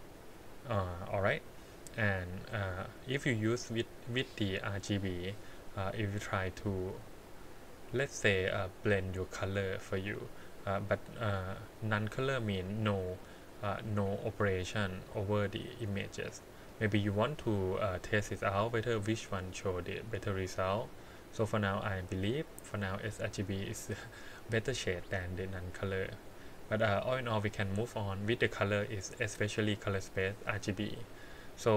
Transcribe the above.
Alright, and if you use with the RGB, if you try to, let's say, blend your color for you, but non-color mean no operation over the images. Maybe you want to test it out whether which one show the better result. So for now, I believe for now sRGB is better shade than the non-color. But all in all, we can move on with the color, is especially color space RGB.